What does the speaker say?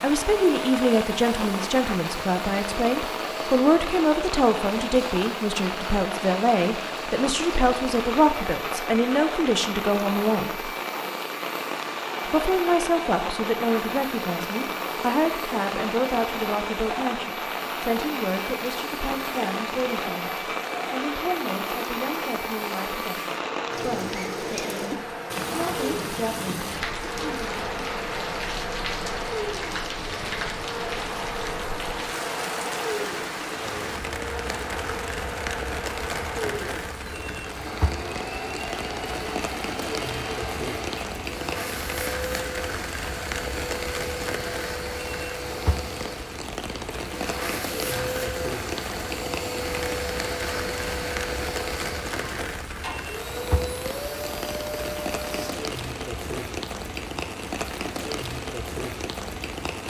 "I was spending the evening at the Gentlemen's Club," I explained, "when word came over the telephone to Digby, Mr. de Pelt's valet, that Mr. de Pelt was at the Rockerbilts, and in no condition to go home alone. Muffling myself up so that no one could recognize me, I hired a cab and drove out to the Rockerbilt mansion, sending word that Mr. de Pelt's van was waiting for me, and in 10 minutes had the young gentleman in my possession.